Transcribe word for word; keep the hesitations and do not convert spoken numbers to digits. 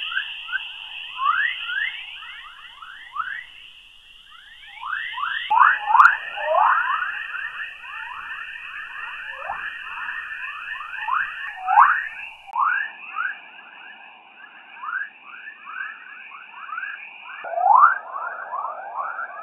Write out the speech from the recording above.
(no speech)